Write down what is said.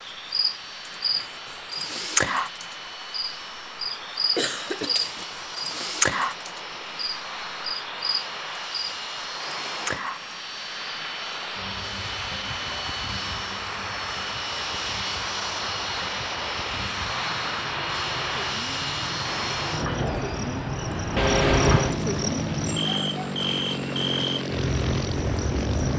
(no speech)